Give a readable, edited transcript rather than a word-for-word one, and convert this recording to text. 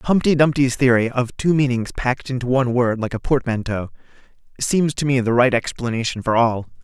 Humpty Dumpty's theory of two meanings packed into one word like a portmanteau seems to me the right explanation for all.